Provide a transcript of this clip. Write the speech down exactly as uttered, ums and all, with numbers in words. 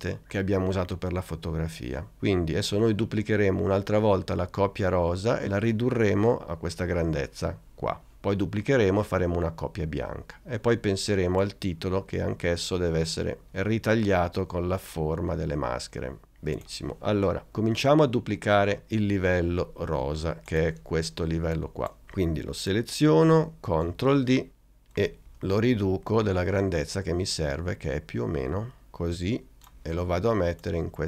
latte che abbiamo usato per la fotografia. Quindi adesso noi duplicheremo un'altra volta la copia rosa e la ridurremo a questa grandezza qua. Poi duplicheremo e faremo una copia bianca e poi penseremo al titolo, che anch'esso deve essere ritagliato con la forma delle maschere. Benissimo, allora cominciamo a duplicare il livello rosa, che è questo livello qua. Quindi lo seleziono, control D e lo riduco della grandezza che mi serve, che è più o meno così, e lo vado a mettere in questa